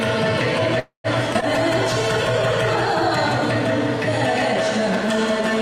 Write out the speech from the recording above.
(no speech)